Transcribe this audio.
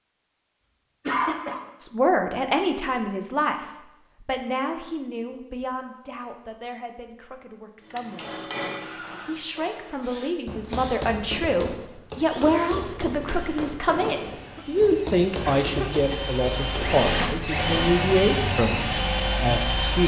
Word at any time in his life, but now he knew beyond doubt that there had been crooked work somewhere. He shrank from believing his mother untrue, yet where else could the crookedness come in? "Do you think I should get a lot of pointers as my mediator?" asked Celia.